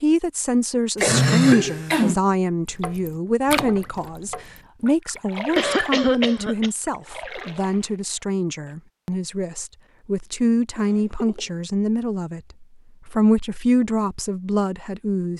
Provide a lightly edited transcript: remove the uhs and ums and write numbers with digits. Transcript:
He that censures a stranger, as I am to you, without any cause, makes a worse compliment to himself than to the stranger. On his wrist, with 2 tiny punctures in the middle of it, from which a few drops of blood had oozed.